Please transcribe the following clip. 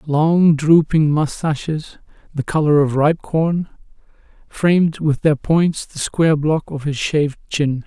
long drooping mustaches, the color of ripe corn, framed with their points the square block of his shaved chin.